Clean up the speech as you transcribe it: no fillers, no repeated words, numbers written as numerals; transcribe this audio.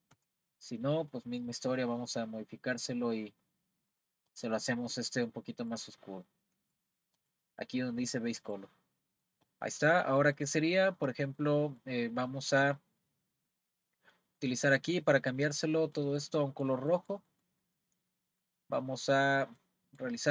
Si no, pues misma historia, vamos a modificárselo y se lo hacemos un poquito más oscuro. Aquí donde dice base color. Ahí está. Ahora, ¿qué sería? Por ejemplo, vamos a utilizar aquí para cambiárselo todo esto a un color rojo. Vamos a realizar